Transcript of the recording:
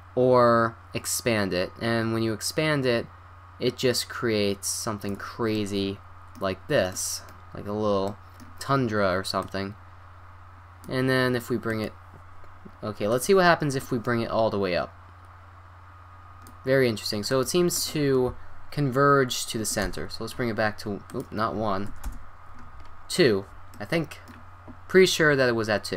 or expand it. And when you expand it, it just creates something crazy like this, like a little tundra or something. And then if we bring it, okay, let's see what happens if we bring it all the way up. Very interesting. So it seems to converge to the center. So let's bring it back to, not 1, 2. I think, pretty sure that it was at 2.